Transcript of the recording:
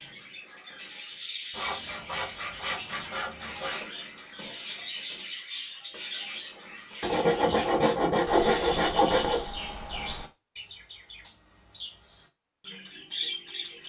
(no speech)